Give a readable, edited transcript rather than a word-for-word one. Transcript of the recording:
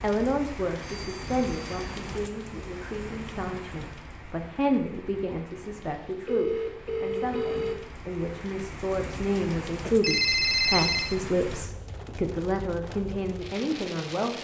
Eleanor's work was suspended while consuming his increasing astonishment, but Henry began to suspect the truth, and something, in which Miss Thorpe's name was included, passed his lips. Could the letter have contained anything on wealth